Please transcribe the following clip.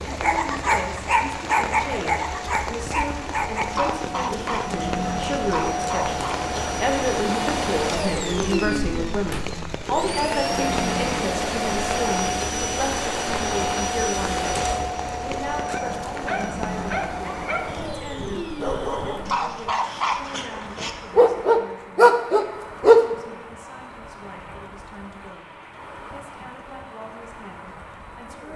Evidently habitual to him in conversing with women. All the affectation and interest he had assumed was less extended and pure wonder. He now expressed all the anxiety